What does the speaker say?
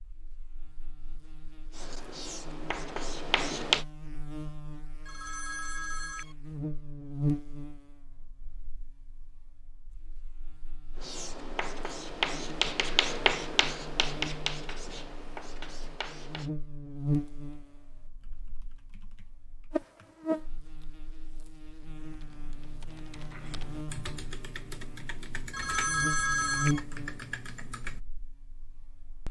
(no speech)